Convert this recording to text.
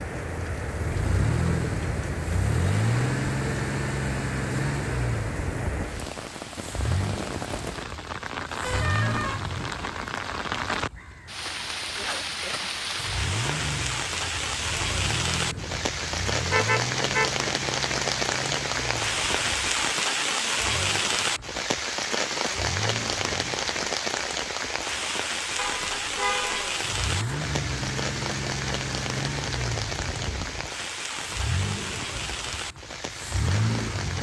(no speech)